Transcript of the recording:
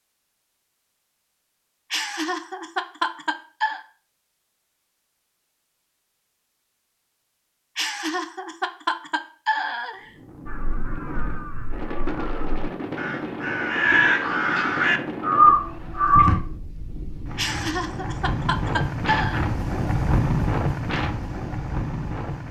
(no speech)